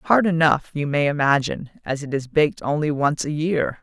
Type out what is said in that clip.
Hard enough, you may imagine, as it is baked only once a year.